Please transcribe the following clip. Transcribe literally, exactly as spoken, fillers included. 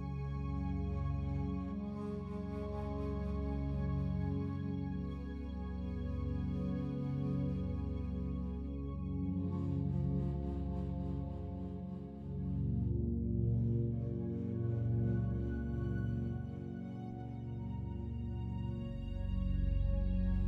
(no speech)